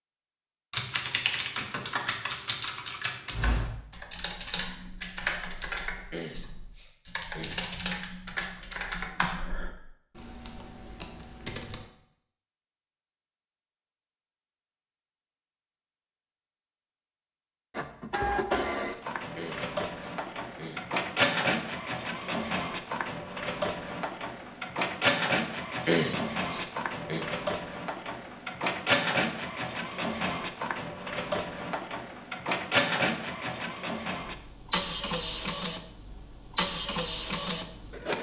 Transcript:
(no speech)